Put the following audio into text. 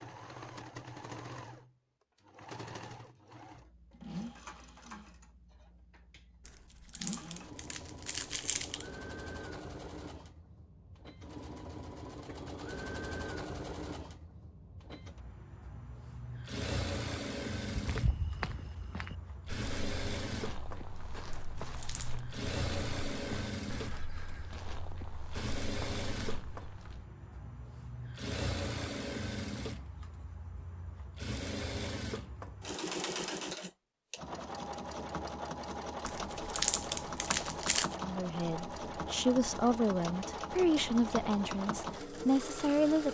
She was overwhelmed. Preparation of the entrance necessarily